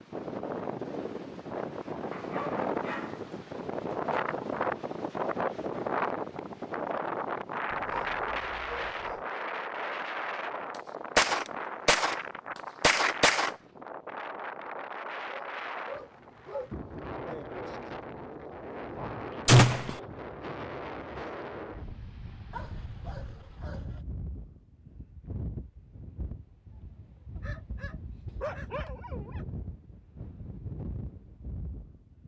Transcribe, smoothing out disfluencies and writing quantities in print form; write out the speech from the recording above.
(no speech)